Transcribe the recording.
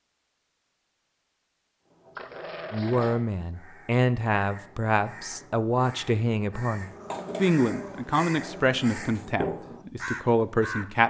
You are a man, and have, perhaps, a watch to hang upon it. In England, a common expression of contempt is to call a person cat